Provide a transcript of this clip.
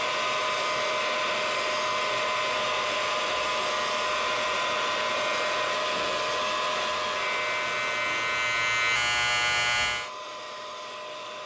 (no speech)